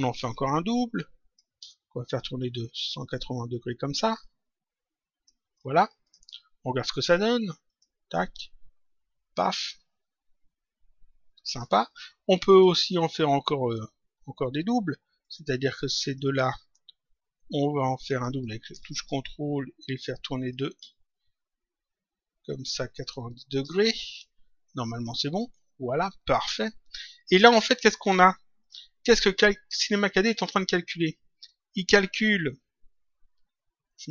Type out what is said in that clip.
On en fait encore un double. On va faire tourner de 180 degrés comme ça. Voilà. On regarde ce que ça donne. Tac. Paf. Sympa. On peut aussi en faire encore des doubles. C'est-à-dire que ces deux-là, on va en faire un double avec la touche CTRL et faire tourner de comme ça 90 degrés. Normalement c'est bon. Voilà, parfait. Et là en fait, qu'est-ce qu'on a? Qu'est-ce que Cinema 4D est en train de calculer? Il calcule